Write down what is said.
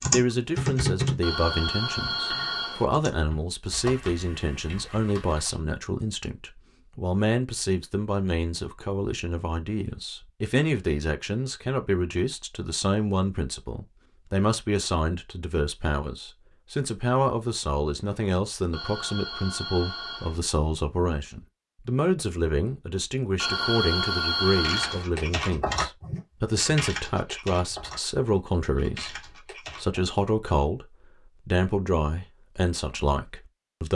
There is a difference as to the above intentions, for other animals perceive these intentions only by some natural instinct, while man perceives them by means of coalition of ideas. If any of these actions cannot be reduced to the same one principle, they must be assigned to diverse powers, since a power of the soul is nothing else than the proximate principle of the soul's operation. The modes of living are distinguished according to the degrees of living things, but the sense of touch grasps several contraries, such as hot or cold, damp or dry, and such like.